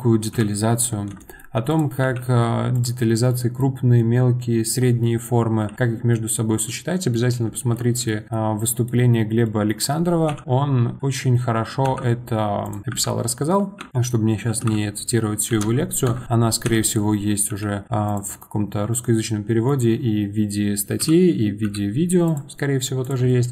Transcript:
такую детализацию, о том, как детализации крупные, мелкие, средние формы, как их между собой сочетать. Обязательно посмотрите выступление Глеба Александрова. Он очень хорошо это описал и рассказал, чтобы мне сейчас не цитировать всю его лекцию. Она, скорее всего, есть уже в каком-то русскоязычном переводе и в виде статьи, и в виде видео, скорее всего, тоже есть.